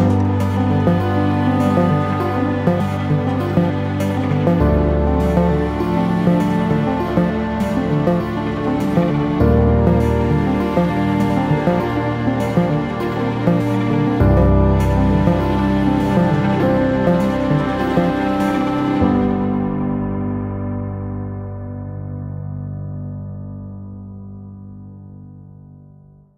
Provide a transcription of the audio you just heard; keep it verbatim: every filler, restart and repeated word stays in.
(no speech)